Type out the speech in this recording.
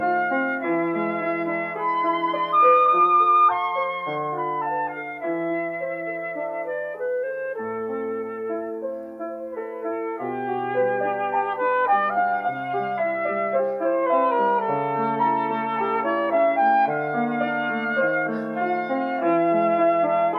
(no speech)